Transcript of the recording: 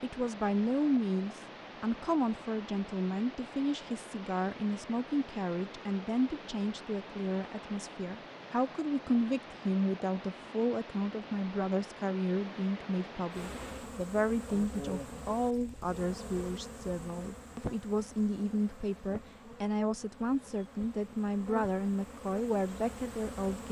It was by no means uncommon for a gentleman to finish his cigar in a smoking carriage and then to change to a clearer atmosphere. How could we convict him without a full account of my brother's career being made public? The very thing which of all others we wished to avoid. It was in the evening paper, and I was at once certain that my brother and McCoy were back at their old